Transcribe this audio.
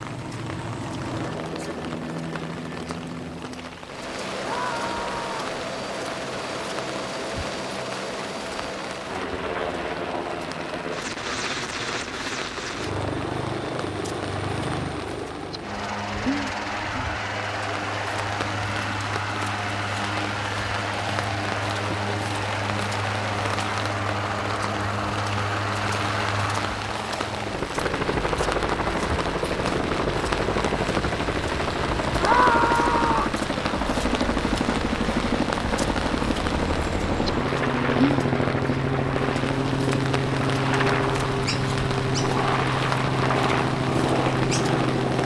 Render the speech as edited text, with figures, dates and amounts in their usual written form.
(no speech)